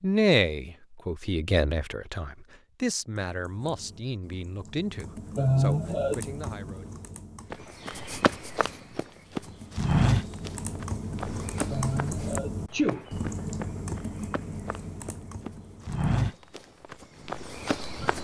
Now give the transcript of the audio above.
"Nay," quoth he again after a time, "this matter must e'en be looked into." So, quitting the high road,